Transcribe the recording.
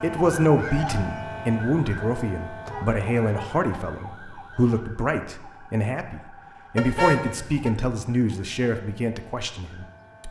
It was no beaten and wounded ruffian, but a hale and hearty fellow, who looked bright and happy, and before he could speak and tell his news, the sheriff began to question him.